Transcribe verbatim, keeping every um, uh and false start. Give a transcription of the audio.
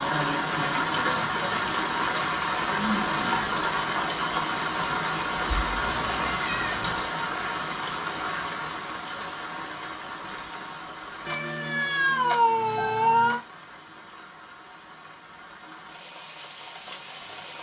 (no speech)